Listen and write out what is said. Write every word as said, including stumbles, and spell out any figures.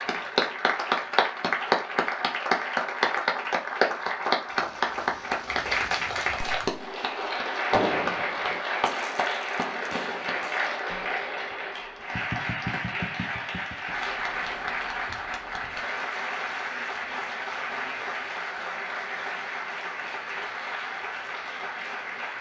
(no speech)